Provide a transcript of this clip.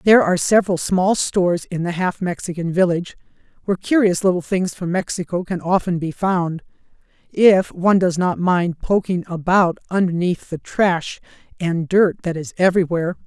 There are several small stores in the half-Mexican village where curious little things from Mexico can often be found, if one does not mind poking about underneath the trash and dirt that is everywhere.